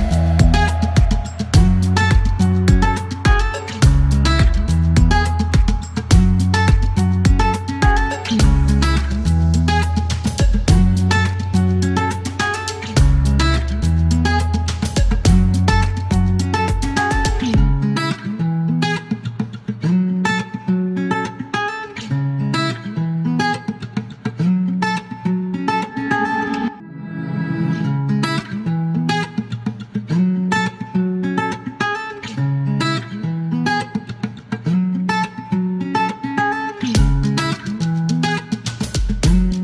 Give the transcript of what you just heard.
(no speech)